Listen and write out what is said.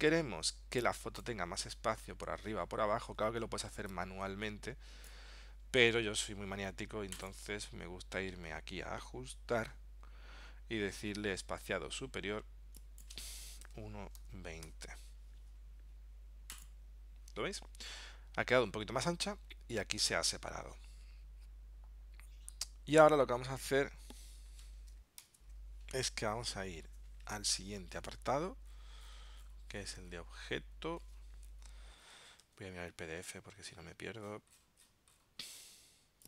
queremos que la foto tenga más espacio por arriba o por abajo, claro que lo puedes hacer manualmente, pero yo soy muy maniático, entonces me gusta irme aquí a ajustar y decirle espaciado superior 1,20. ¿Lo veis? Ha quedado un poquito más ancha y aquí se ha separado. Y ahora lo que vamos a hacer es que vamos a ir al siguiente apartado, que es el de objeto. Voy a mirar el PDF porque si no me pierdo.